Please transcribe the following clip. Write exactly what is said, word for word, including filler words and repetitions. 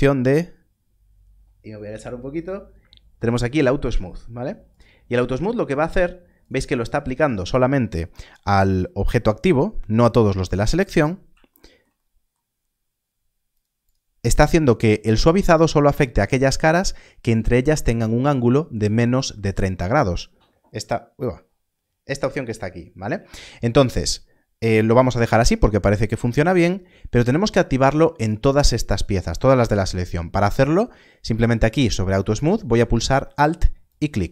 opción de... Y me voy a echar un poquito. Tenemos aquí el Auto Smooth, ¿vale? Y el Auto Smooth lo que va a hacer, veis que lo está aplicando solamente al objeto activo, no a todos los de la selección. Está haciendo que el suavizado solo afecte a aquellas caras que entre ellas tengan un ángulo de menos de treinta grados. Esta, esta opción que está aquí, ¿vale? Entonces, eh, lo vamos a dejar así porque parece que funciona bien, pero tenemos que activarlo en todas estas piezas, todas las de la selección. Para hacerlo, simplemente aquí sobre Auto Smooth voy a pulsar Alt y clic.